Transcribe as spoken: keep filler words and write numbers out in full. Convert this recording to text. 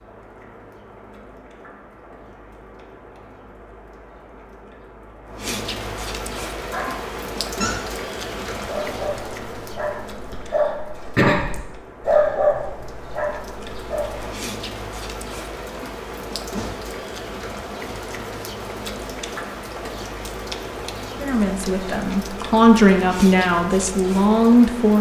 With them conjuring up now this longed for